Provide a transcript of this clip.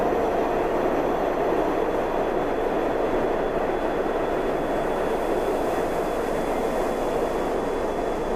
(no speech)